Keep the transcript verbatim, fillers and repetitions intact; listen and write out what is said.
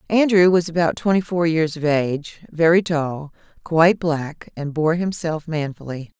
Andrew was about twenty-four years of age, very tall, quite black, and bore himself manfully.